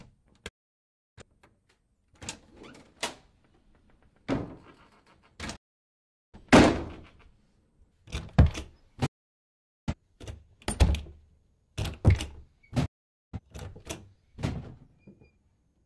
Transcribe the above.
(no speech)